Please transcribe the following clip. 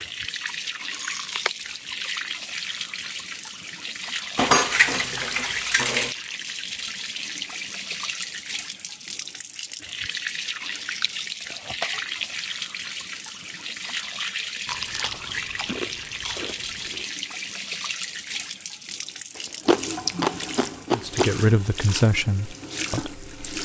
Get rid of the concession.